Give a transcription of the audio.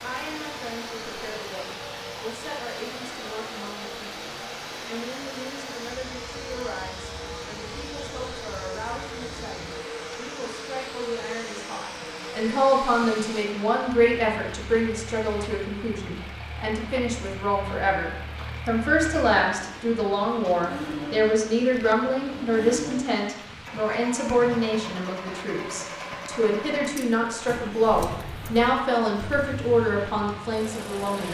I and my friends will prepare the way. We'll set our agents to work among the people. And when the news of another victory arrives, and the people's hopes are aroused and excited, we will strike while the iron is hot, and call upon them to make one great effort to bring the struggle to a conclusion, and to finish with Rome forever. From first to last, through the long war, there was neither grumbling, nor discontent, nor insubordination among the troops. To a hitherto not struck a blow, now fell in perfect order upon the flanks of the Roman